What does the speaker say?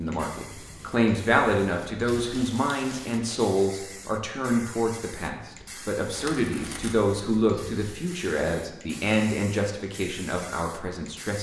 in the market. Claims valid enough to those whose minds and souls are turned towards the past, but absurdities to those who look to the future as the end and justification of our present stresses.